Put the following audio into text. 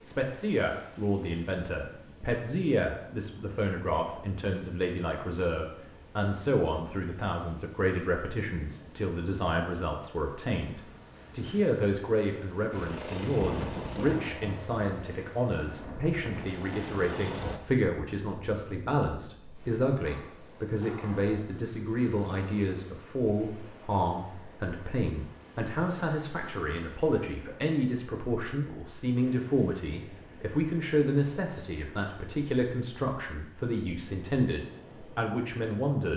Spezia, roared the inventor. Pezzia, the phonograph, in tones of ladylike reserve, and so on through the thousands of graded repetitions till the desired results were obtained. To hear those grave and reverend signors, rich in scientific honours, patiently reiterating a figure which is not justly balanced, is ugly, because it conveys the disagreeable ideas of fall, harm, and pain. And how satisfactory an apology for any disproportion or seeming deformity, if we can show the necessity of that particular construction for the use intended, at which men wondered